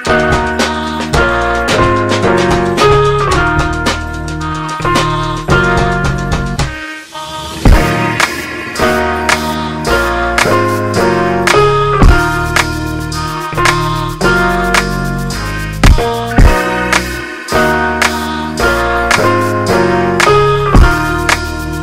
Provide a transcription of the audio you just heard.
(no speech)